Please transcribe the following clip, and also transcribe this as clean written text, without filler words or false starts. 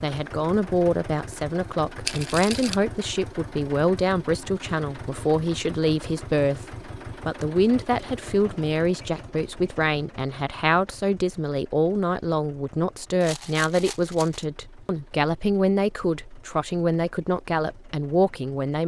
They had gone aboard about 7 o'clock, and Brandon hoped the ship would be well down Bristol Channel before he should leave his berth. But the wind that had filled Mary's jackboots with rain and had howled so dismally all night long would not stir now that it was wanted. Galloping when they could, trotting when they could not gallop, and walking when they